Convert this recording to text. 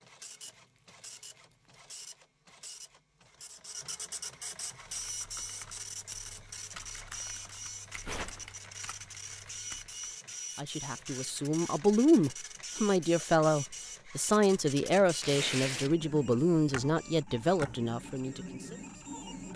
I should have to assume a balloon. My dear fellow, the science of the aerostation of dirigible balloons is not yet developed enough for me to consider.